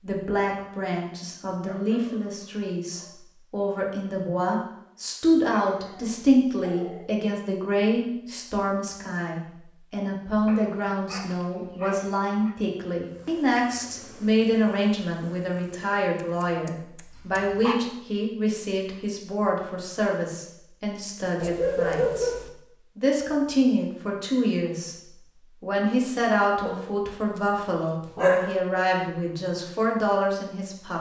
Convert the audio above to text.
The black branches of the leafless trees over in the Bois stood out distinctly against the grey stormy sky, and upon the ground snow was lying thickly. He next made an arrangement with a retired lawyer, by which he received his board for service and study at night. This continued for 2 years, when he set out on foot for Buffalo, where he arrived with just $4 in his pocket.